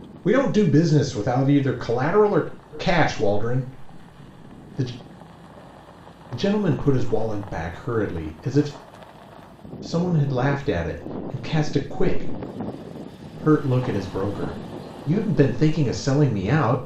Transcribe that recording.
We don't do business without either collateral or cash, Waldron. The gentleman put his wallet back hurriedly, as if someone had laughed at it, and cast a quick, hurt look at his broker. You haven't been thinking of selling me out.